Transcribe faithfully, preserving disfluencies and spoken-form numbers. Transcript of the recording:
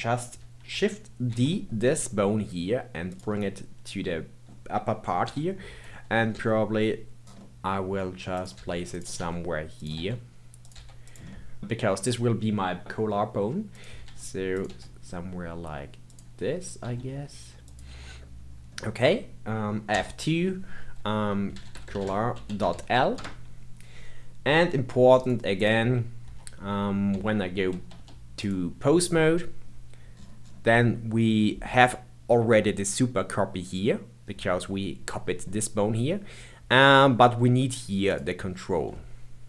just shift D this bone here and bring it to the upper part here, and probably I will just place it somewhere here, because this will be my collarbone. So somewhere like this, I guess. Okay, um, F two, um, collar.L, and important again, um, when I go to pose mode, then we have already the super copy here, because we copied this bone here, um, but we need here the control.